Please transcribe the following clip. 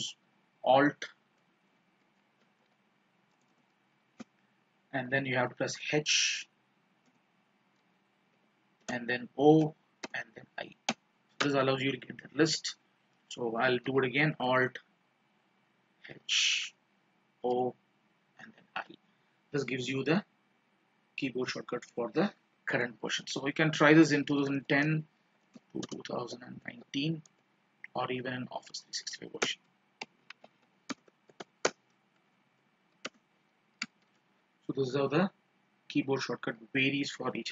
Alt and then you have to press H and then O and then I. This allows you to get the list. So I'll do it again, Alt H O and then I. This gives you the keyboard shortcut for the current version. So we can try this in 2010 to 2019 or even in Office 365 version. So this is how the keyboard shortcut varies for each